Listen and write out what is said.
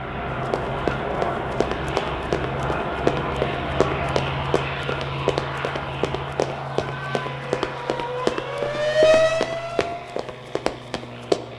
(no speech)